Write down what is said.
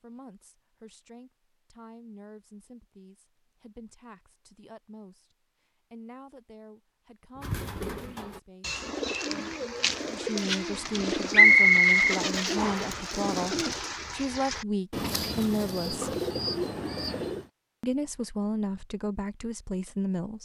For months, her strength, time, nerves, and sympathies had been taxed to the utmost, and now that there had come a breathing space, she knew her steamer could run for a moment without her hand at the throttle. She was left weak and nerveless. Guinness was well enough to go back to his place in the mills.